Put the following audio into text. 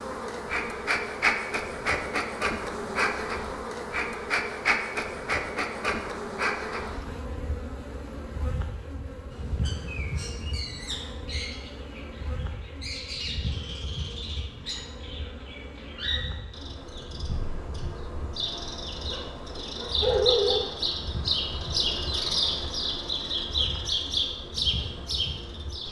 (no speech)